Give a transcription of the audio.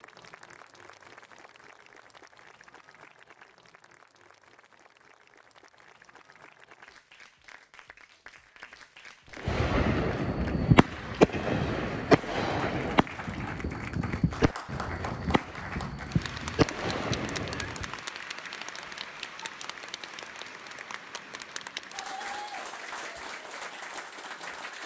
(no speech)